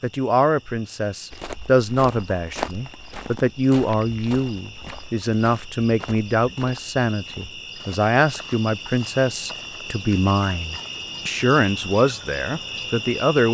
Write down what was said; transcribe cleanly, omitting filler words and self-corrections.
that you are a princess does not abash me, but that you are you is enough to make me doubt my sanity, as I ask you, my princess, to be mine." Assurance was there that the other